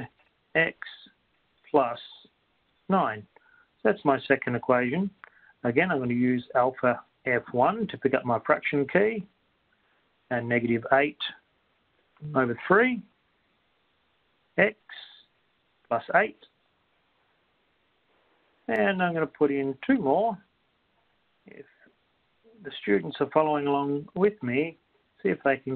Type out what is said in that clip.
x plus 9. That's my second equation. Again, I'm going to use alpha F1 to pick up my fraction key, and negative 8 over 3, x plus 8. And I'm going to put in 2 more. If the students are following along with me, see if they can